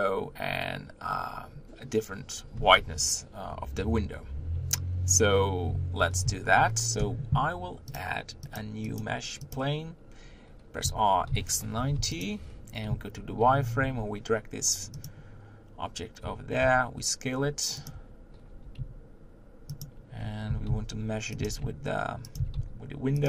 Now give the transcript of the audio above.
and a different whiteness of the window. So let's do that. So I will add a new mesh plane, press RX90, and we go to the wireframe, and we drag this object over there, we scale it, and we want to measure this with the window.